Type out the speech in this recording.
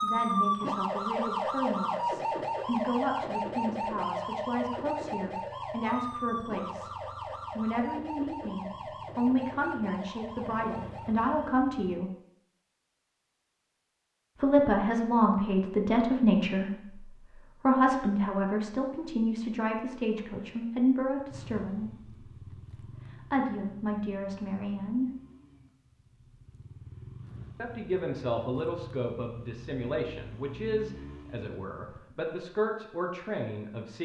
Then make yourself a little permanent, and go up to the Queen's palace, which lies close here, and ask for a place. Whenever you need me, only come here and shake the bridle, and I will come to you. Philippa has long paid the debt of nature. Her husband, however, still continues to drive the stagecoach from Edinburgh to Stirling. Adieu, my dearest Marianne. Except to give himself a little scope of dissimulation, which is, as it were, but the skirt or train of